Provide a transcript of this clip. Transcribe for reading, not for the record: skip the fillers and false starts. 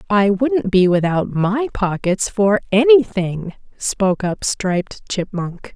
"I wouldn't be without my pockets for anything," spoke up Striped Chipmunk.